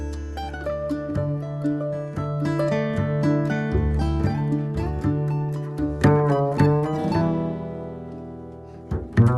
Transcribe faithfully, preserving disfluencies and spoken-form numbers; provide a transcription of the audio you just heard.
(no speech)